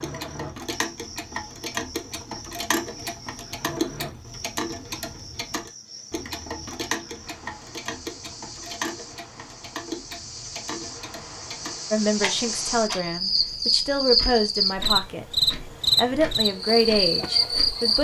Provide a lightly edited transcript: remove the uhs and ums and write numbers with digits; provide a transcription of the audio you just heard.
Remember Shink's telegram, which still reposed in my pocket. Evidently of great age, with